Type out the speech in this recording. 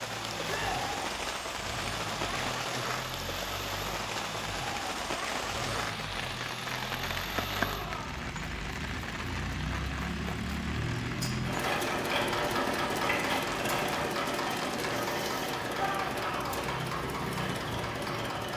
(no speech)